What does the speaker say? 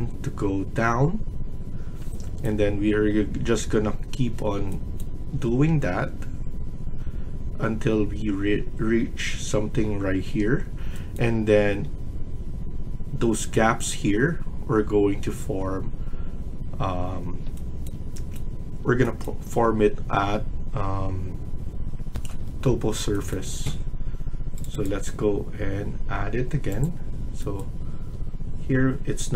to go down, and then we are just gonna keep on doing that until we reach something right here, and then those gaps here we're going to form we're gonna form it at topo surface. So let's go and add it again. So here it's